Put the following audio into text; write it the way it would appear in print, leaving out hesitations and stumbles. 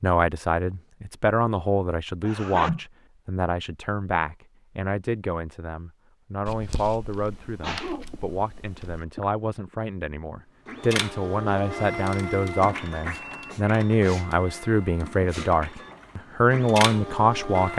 No, I decided. It's better on the whole that I should lose a watch than that I should turn back. And I did go into them. Not only followed the road through them, but walked into them until I wasn't frightened anymore. Did it until one night I sat down and dozed off in there. Then I knew I was through being afraid of the dark. Hurrying along the Kosh walk